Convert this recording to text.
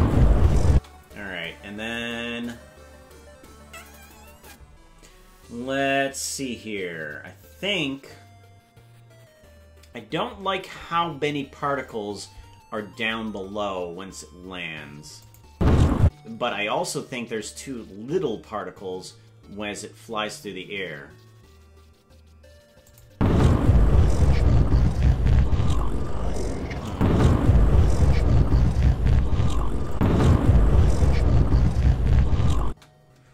Alright, and then... let's see here. I think... I don't like how many particles are down below once it lands. But I also think there's too little particles as it flies through the air.